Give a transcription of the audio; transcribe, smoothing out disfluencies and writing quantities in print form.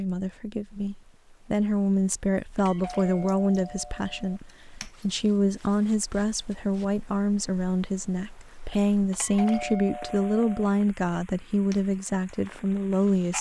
Mother, forgive me. Then her woman's spirit fell before the whirlwind of his passion, and she was on his breast with her white arms around his neck, paying the same tribute to the little blind god that he would have exacted from the lowliest